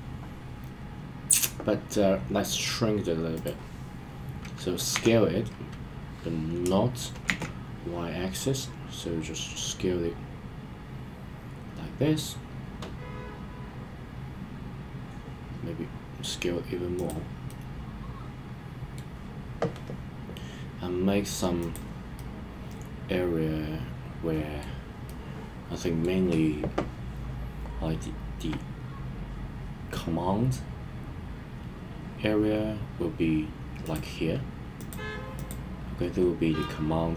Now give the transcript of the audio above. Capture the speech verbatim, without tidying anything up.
But uh, let's shrink it a little bit. So scale it, but not y-axis. So just scale it like this. Maybe scale it even more. And make some area where I think mainly like the, the command area will be like here. Okay, there will be the command